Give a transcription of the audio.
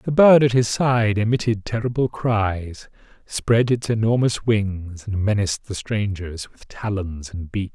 The bird at his side emitted terrible cries, spread its enormous wings, and menaced the strangers with talons and beak.